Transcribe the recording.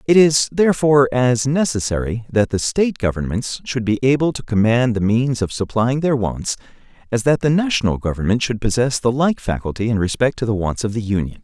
It is, therefore, as necessary that the state governments should be able to command the means of supplying their wants as that the national government should possess the like faculty in respect to the wants of the Union.